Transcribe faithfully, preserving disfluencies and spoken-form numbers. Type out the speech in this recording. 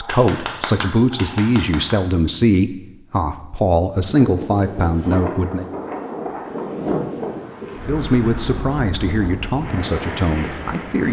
coat, such boots as these you seldom see. Ah, Paul, a single five-pound note would make. Fills me with surprise to hear you talk in such a tone. I fear